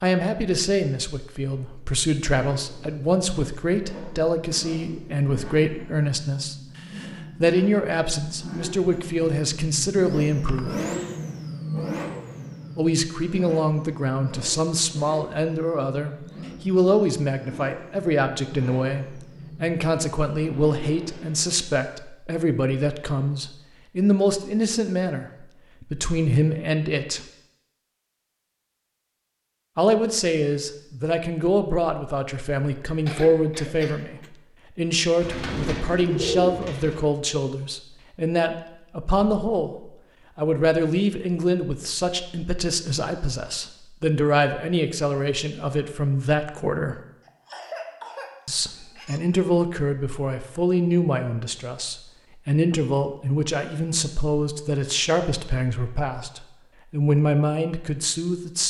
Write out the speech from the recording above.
"I am happy to say, Miss Wickfield," pursued Traddles, at once with great delicacy and with great earnestness, "that in your absence Mr. Wickfield has considerably improved. Always creeping along the ground to some small end or other, he will always magnify every object in the way, and consequently will hate and suspect everybody that comes, in the most innocent manner, between him and it. All I would say is, that I can go abroad without your family coming forward to favor me, in short, with a parting shove of their cold shoulders, and that, upon the whole, I would rather leave England with such impetus as I possess, than derive any acceleration of it from that quarter." An interval occurred before I fully knew my own distress, an interval in which I even supposed that its sharpest pangs were past, and when my mind could soothe its